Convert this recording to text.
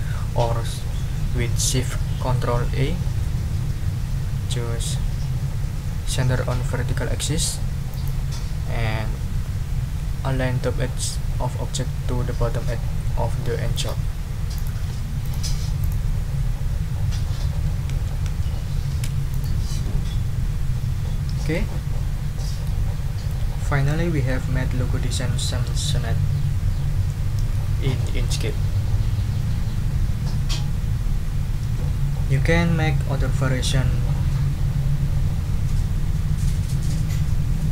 or with Shift Ctrl A, choose center on vertical axis and align top edge of object to the bottom edge of the end job. Okay. Finally, we have made logo design selected in Inkscape. You can make other variation